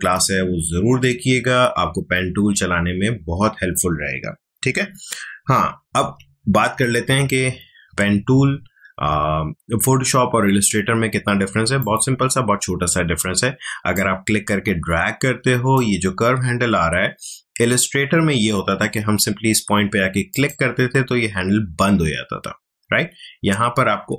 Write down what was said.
Class है वो जरूर देखिएगा, आपको पेन टूल चलाने में बहुत हेल्पफुल रहेगा। ठीक है, हाँ अब बात कर लेते हैं कि पेन टूल फोटोशॉप और इलस्ट्रेटर में कितना डिफरेंस है। बहुत सिंपल सा, बहुत छोटा सा डिफरेंस है। अगर आप क्लिक करके ड्रैग करते हो, ये जो कर्व हैंडल आ रहा है, इलस्ट्रेटर में ये होता था कि हम सिंपली इस पॉइंट पे आके क्लिक करते थे तो ये हैंडल बंद हो जाता था, राइट। यहाँ पर आपको